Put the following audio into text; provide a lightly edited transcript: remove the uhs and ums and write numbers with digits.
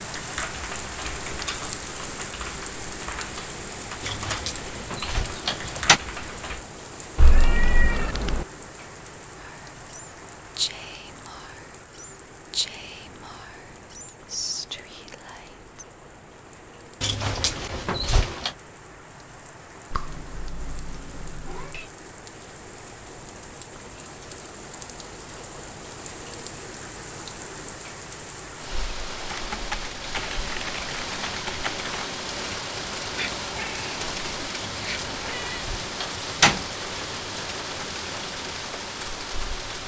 J-Mars Streetlight.